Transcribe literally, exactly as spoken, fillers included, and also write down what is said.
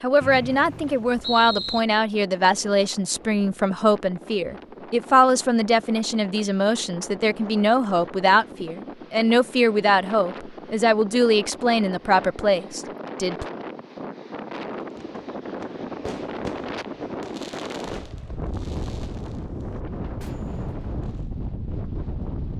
However, I do not think it worthwhile to point out here the vacillations springing from hope and fear. It follows from the definition of these emotions that there can be no hope without fear, and no fear without hope, as I will duly explain in the proper place. Did